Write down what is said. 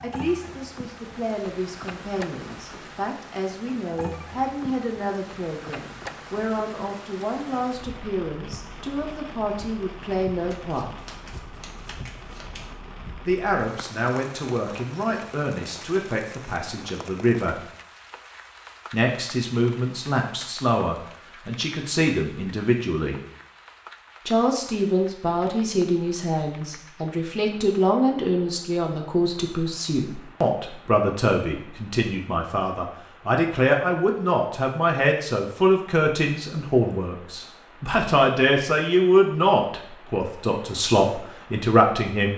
At least this was the plan of his companions, but, as we know, Hadden had another programme, whereon after one last appearance, 2 of the party would play no part. The Arabs now went to work in right earnest to effect the passage of the river. Next his movements lapsed slower, and she could see them individually. Charles Stevens bowed his head in his hands, and reflected long and earnestly on the course to pursue. "Not, brother Toby," continued my father, "I declare I would not have my head so full of curtains and hornworks." "But I dare say you would not," quoth Dr. Slop, interrupting him,